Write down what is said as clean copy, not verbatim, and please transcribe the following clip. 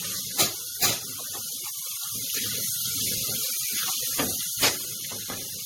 (no speech)